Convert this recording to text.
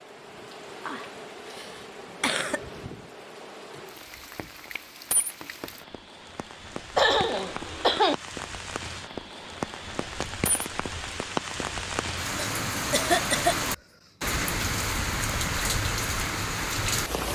(no speech)